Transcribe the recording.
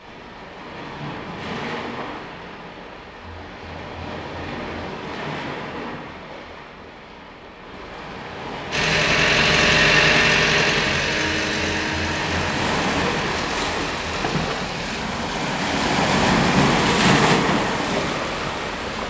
(no speech)